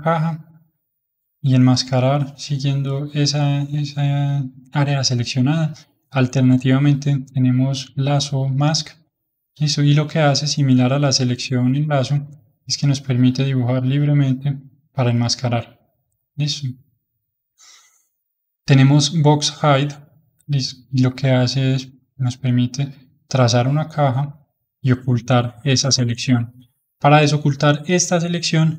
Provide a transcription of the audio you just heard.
baja y enmascarar siguiendo esa área seleccionada. Alternativamente tenemos lazo mask. Listo, y lo que hace, similar a la selección en lazo, es que nos permite dibujar libremente para enmascarar. Listo. Tenemos box hide. Listo, y lo que hace es nos permite trazar una caja y ocultar esa selección. Para desocultar esta selección